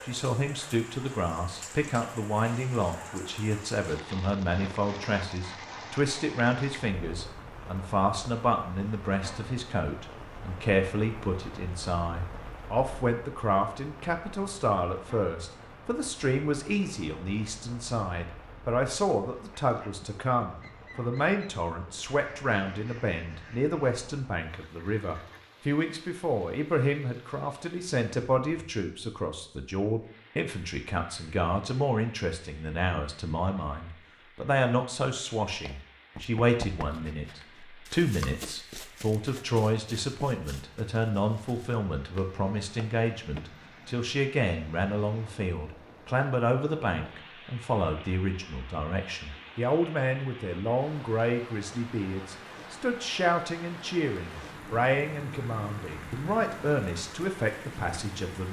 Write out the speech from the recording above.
She saw him stoop to the grass, pick up the winding lock which he had severed from her manifold tresses, twist it round his fingers, unfasten a button in the breast of his coat, and carefully put it inside. Off went the craft in capital style at first, for the stream was easy on the eastern side, but I saw that the tug was to come, for the main torrent swept round in a bend near the western bank of the river. A few weeks before, Ibrahim had craftily sent a body of troops across the Jordan. Infantry cuts and guards are more interesting than ours to my mind, but they are not so swashing. She waited 1 minute, 2 minutes, thought of Troy's disappointment at her non-fulfilment of a promised engagement, till she again ran along the field, clambered over the bank, and followed the original direction. The old men with their long grey grizzly beards stood shouting and cheering, braying and commanding, in right earnest to effect the passage of the